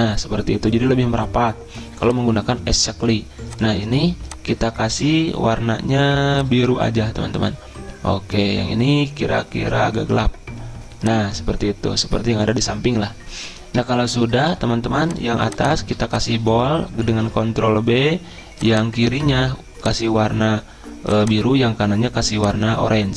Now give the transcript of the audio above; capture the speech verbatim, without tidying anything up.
Nah, seperti itu, jadi lebih merapat kalau menggunakan exactly. Nah, ini kita kasih warnanya biru aja, teman-teman. Oke, yang ini kira-kira agak gelap. Nah, seperti itu, seperti yang ada di samping lah. Nah, kalau sudah, teman-teman, yang atas kita kasih bold dengan Ctrl B, yang kirinya kasih warna e, biru, yang kanannya kasih warna orange.